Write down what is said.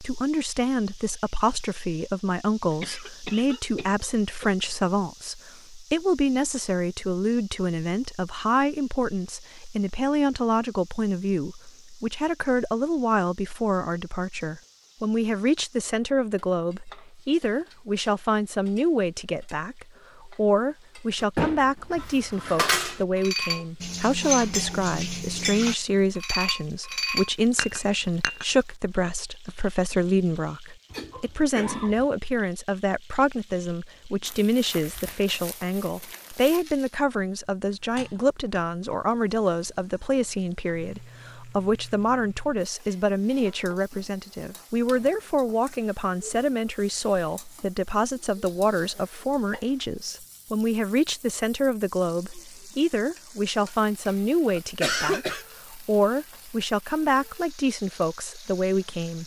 To understand this apostrophe of my uncle's made to absent French savants, it will be necessary to allude to an event of high importance in a paleontological point of view, which had occurred a little while before our departure. When we have reached the center of the globe, either we shall find some new way to get back, or we shall come back like decent folks the way we came. How shall I describe the strange series of passions which in succession shook the breast of Professor Liedenbrock? It presents no appearance of that prognathism which diminishes the facial angle. They had been the coverings of those giant glyptodons or armadillos of the Pliocene period, of which the modern tortoise is but a miniature representative. We were therefore walking upon sedimentary soil, the deposits of the waters of former ages. When we have reached the center of the globe, either we shall find some new way to get back, or we shall come back like decent folks the way we came.